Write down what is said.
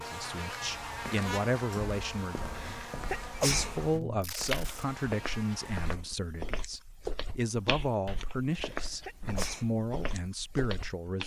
which, in whatever relation we're going, is full of self-contradictions and absurdities, is above all pernicious in its moral and spiritual results.